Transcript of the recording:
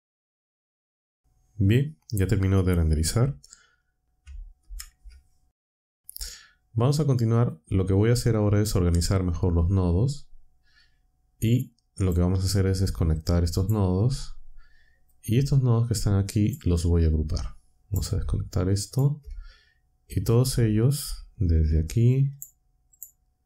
Bien, ya terminó de renderizar. Vamos a continuar. Lo que voy a hacer ahora es organizar mejor los nodos. Y lo que vamos a hacer es desconectar estos nodos. Y estos nodos que están aquí los voy a agrupar. Vamos a desconectar esto. Y todos ellos, desde aquí